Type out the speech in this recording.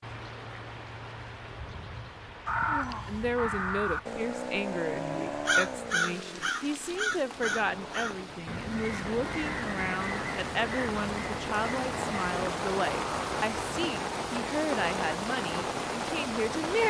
And there was a note of fierce anger in the exclamation. He seemed to have forgotten everything and was looking around at everyone with a childlike smile of delight. I see. He heard I had money and came here to marry